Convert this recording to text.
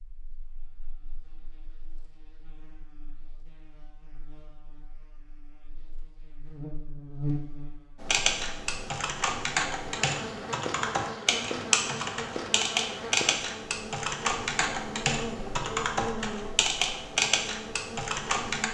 (no speech)